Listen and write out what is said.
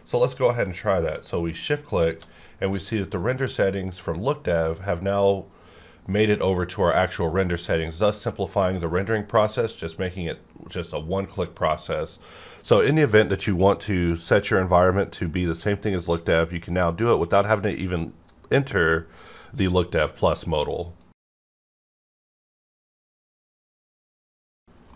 So let's go ahead and try that. So we shift click and we see that the render settings from LookDev have now made it over to our actual render settings, thus simplifying the rendering process, just making it just a one-click process. So in the event that you want to set your environment to be the same thing as LookDev, you can now do it without having to even enter the LookDev Plus modal.